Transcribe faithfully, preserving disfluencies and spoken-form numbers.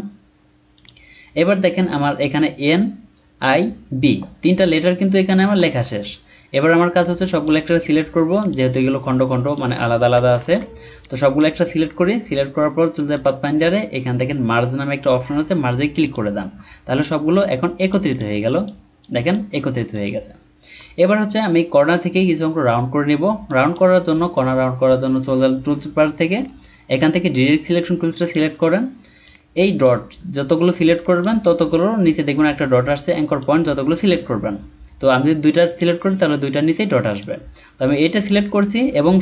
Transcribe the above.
এবার দেখেন আমার এখানে এন আই বি তিনটা লেটার কিন্তু এখানে আমার লেখা শেষ। এবার আমার কাজ হচ্ছে সবগুলো একটা সিলেক্ট করব, যেহেতু এগুলো খণ্ড খণ্ড মানে আলাদা আলাদা আছে। তো সবগুলো একটা সিলেক্ট করি, সিলেক্ট করার পর চলে যায় পাথফাইন্ডারে, এখান থেকে মার্জ নামে একটা অপশন আছে, মার্জে ক্লিক করে দেন, তাহলে সবগুলো এখন একত্রিত হয়ে গেল। দেখেন একত্রিত হয়ে গেছে। এবার হচ্ছে আমি কর্নার থেকে কিছু অংশ রাউন্ড করে নিব। রাউন্ড করার জন্য কর্নার রাউন্ড করার জন্য চলে যান টুলস বার থেকে, এখান থেকে ডিরেক্ট সিলেকশন টুলসটা সিলেক্ট করেন। এই ডট যতগুলো সিলেক্ট করবেন ততগুলো নিচে দেখবেন একটা ডট আসছে, অ্যাঙ্কর পয়েন্ট যতগুলো সিলেক্ট করবেন। তো আমি যদি দুইটা সিলেক্ট করি তাহলে দুইটার নিচেই ডট আসবে। তো আমি এটা সিলেক্ট করছি এবং